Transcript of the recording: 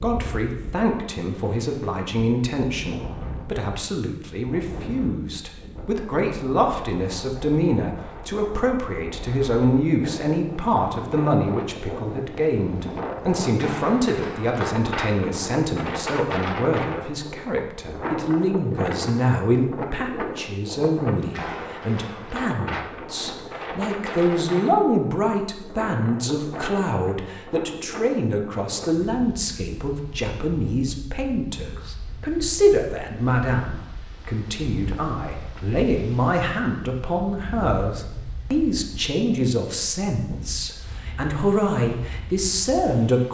Godfrey thanked him for his obliging intention, but absolutely refused, with great loftiness of demeanour, to appropriate to his own use any part of the money which Pickle had gained, and seemed affronted at the other's entertaining a sentiment so unworthy of his character. "It lingers now in patches only, and bands, like those long bright bands of cloud that train across the landscape of Japanese painters. Consider then, madame," continued I, laying my hand upon hers, "these changes of sense, and Horai discerned a